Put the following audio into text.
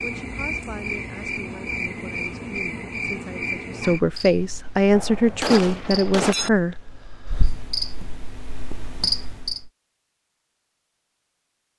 When she passed by me and asked me why I looked what I was feeling, since I had such a sober face, I answered her truly that it was of her.